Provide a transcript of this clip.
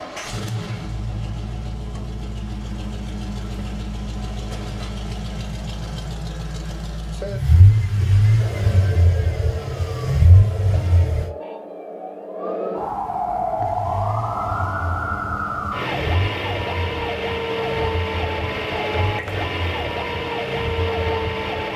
(no speech)